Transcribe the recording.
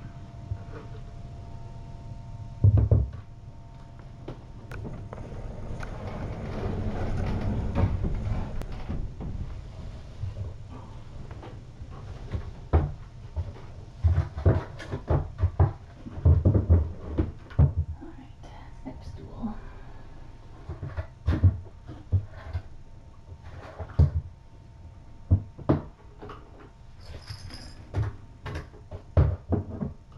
(no speech)